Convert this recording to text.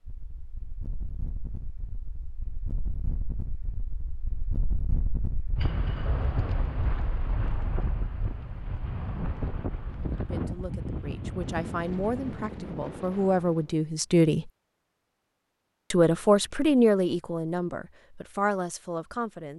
To look at the breach, which I find more than practicable for whoever would do his duty. To it, a force pretty nearly equal in number, but far less full of confidence